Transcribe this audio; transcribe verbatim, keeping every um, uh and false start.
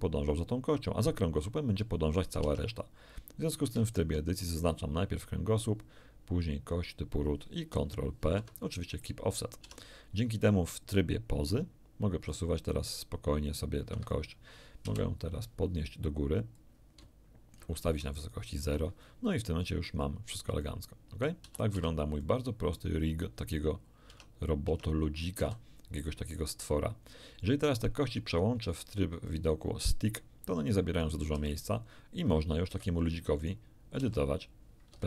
podążał za tą kością, a za kręgosłupem będzie podążać cała reszta. W związku z tym w trybie edycji zaznaczam najpierw kręgosłup, później kość typu root i kontrol P, oczywiście keep offset. Dzięki temu w trybie pozy mogę przesuwać teraz spokojnie sobie tę kość. Mogę teraz podnieść do góry, ustawić na wysokości zero, no i w tym momencie już mam wszystko elegancko. Okay? Tak wygląda mój bardzo prosty rig takiego robotolodzika, jakiegoś takiego stwora. Jeżeli teraz te kości przełączę w tryb widoku stick, to one nie zabierają za dużo miejsca i można już takiemu ludzikowi edytować